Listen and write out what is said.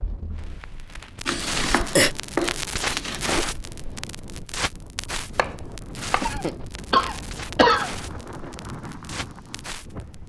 (no speech)